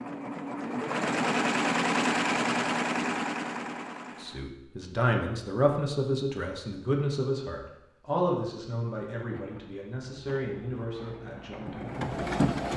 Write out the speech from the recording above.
Suit, his diamonds, the roughness of his address, and the goodness of his heart. All of this is known by everybody to be a necessary and universal adjunct.